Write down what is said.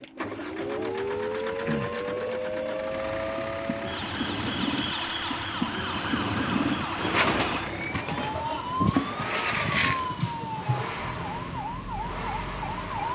(no speech)